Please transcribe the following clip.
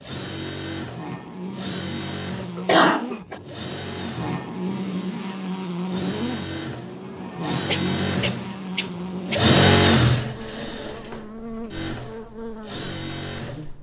(no speech)